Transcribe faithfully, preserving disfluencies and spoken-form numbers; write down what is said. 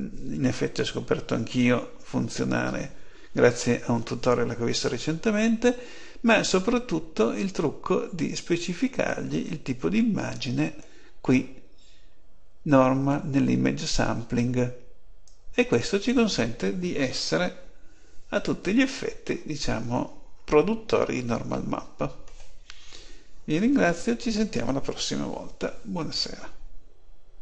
in effetti ho scoperto anch'io funzionare grazie a un tutorial che ho visto recentemente, ma soprattutto il trucco di specificargli il tipo di immagine qui, normal nell'image sampling, e questo ci consente di essere a tutti gli effetti, diciamo, produttori di normal map. Vi ringrazio, ci sentiamo la prossima volta. Buonasera.